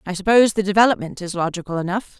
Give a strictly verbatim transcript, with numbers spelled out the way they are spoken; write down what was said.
I suppose the development is logical enough.